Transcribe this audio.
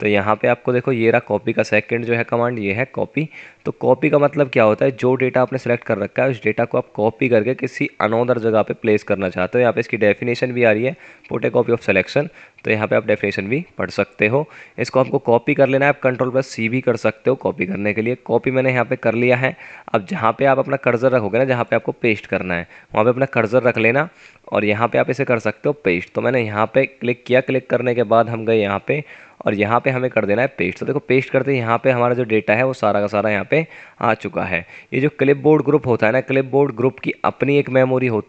तो यहाँ पे आपको देखो ये रहा कॉपी का सेकंड जो है कमांड, ये है कॉपी। तो कॉपी का मतलब क्या होता है, जो डेटा आपने सेलेक्ट कर रखा है उस डेटा को आप कॉपी करके किसी अनदर जगह पे प्लेस करना चाहते हो। यहाँ पे इसकी डेफिनेशन भी आ रही है, put A copy of selection, तो यहाँ पे आप डेफिनेशन भी पढ़ सकते हो। इसको आपको कॉपी कर लेना है, आप Ctrl+C भी कर सकते हो कॉपी करने के लिए। कॉपी मैंने यहाँ पे कर लिया है। अब जहाँ पे आप अपना कर्सर रखोगे ना, जहाँ पे आपको पेस्ट करना है वहाँ पे अपना कर्सर रख लेना और यहाँ पे आप इसे कर सकते हो पेस्ट। तो मैंने यहाँ पे क्लिक किया, क्लिक करने के बाद हम गए यहाँ पे और यहाँ पे हमें कर देना है पेस्ट। तो देखो पेस्ट करते यहाँ पे हमारा जो डेटा है वो सारा का सारा यहाँ पे आ चुका है। ये जो क्लिपबोर्ड ग्रुप होता है ना, क्लिपबोर्ड ग्रुप की अपनी एक मेमोरी होती